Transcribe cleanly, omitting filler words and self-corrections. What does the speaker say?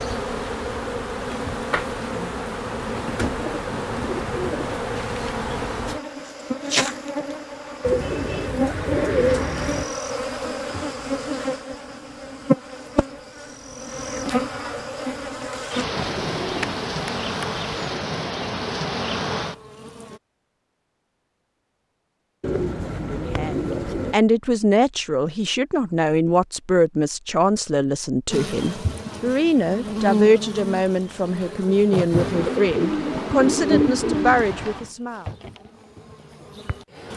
And it was natural he should not know in what spirit Miss Chancellor listened to him. Verena, diverted a moment from her communion with her friend, considered Mr. Burridge with a smile.